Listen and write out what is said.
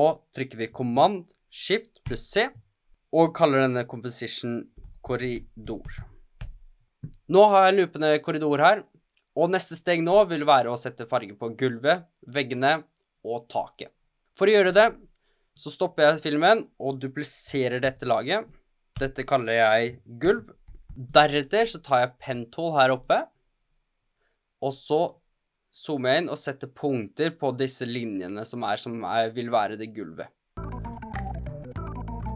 Og trykker vi Command, Shift pluss C, og kaller denne composition korridor. Nå har jeg en loopende korridor her, og neste steg nå vil være å sette farge på gulvet, veggene og taket. For å gjøre det, så stopper jeg filmen og dupliserer dette laget. Dette kaller jeg gulv. Deretter så tar jeg pen tool her oppe, og så zoomer jeg inn og setter punkter på disse linjene som vil være det gulvet.